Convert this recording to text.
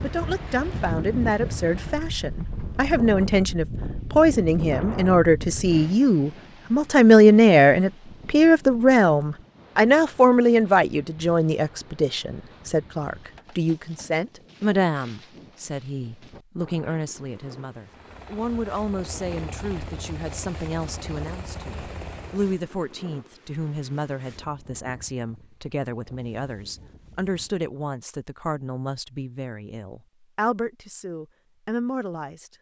But don't look dumbfounded in that absurd fashion. I have no intention of poisoning him in order to see you, a multimillionaire and a peer of the realm. I now formally invite you to join the expedition," said Clark. "Do you consent?" "Madame," said he, looking earnestly at his mother, "one would almost say in truth that you had something else to announce to me." Louis XIV., to whom his mother had taught this axiom, together with many others, understood at once that the cardinal must be very ill. "Albert Tissu am immortalized.